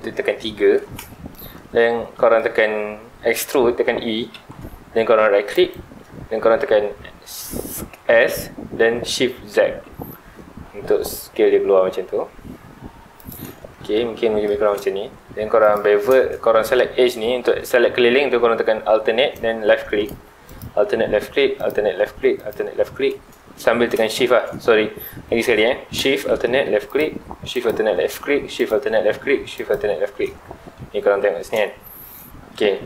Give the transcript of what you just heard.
Dia tekan 3. Dan korang tekan extrude, tekan E. Dan korang right click. Dan korang tekan S. Dan shift Z. Untuk scale dia keluar macam tu. Okay, mungkin lebih kurang macam ni. Dan korang bevel, korang select edge ni. Untuk select keliling tu korang tekan alternate dan left click. Alternate left click, alternate left click, alternate left click. Sambil tekan shift lah, sorry. Lagi sekali shift, alternate left click, shift, alternate left click, shift, alternate left click, shift, alternate left click. Ni korang tengok sini kan. Okay.